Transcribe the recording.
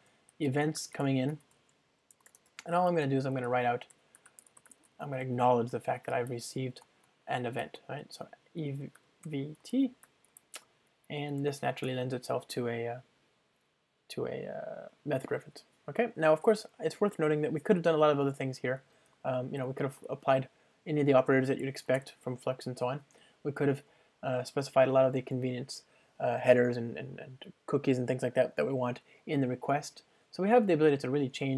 events coming in. And all I'm going to do is I'm going to acknowledge the fact that I've received an event, right? So EVT, and this naturally lends itself to a method reference. Okay. Now, of course, it's worth noting that we could have done a lot of other things here. We could have applied any of the operators that you'd expect from Flux and so on. We could have specified a lot of the convenience headers and cookies and things like that we want in the request. So we have the ability to really change